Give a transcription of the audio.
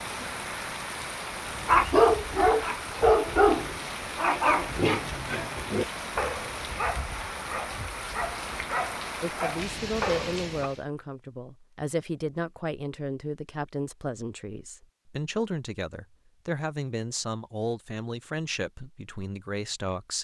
It's the least little bit in the world uncomfortable, as if he did not quite enter into the captain's pleasantries. And children together. There having been some old family friendship between the Greystocks